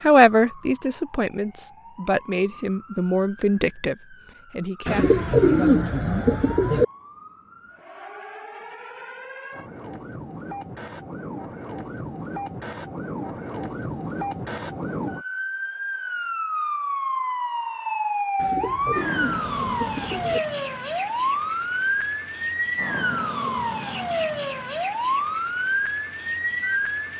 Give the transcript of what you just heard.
However, these disappointments but made him the more vindictive, and he cast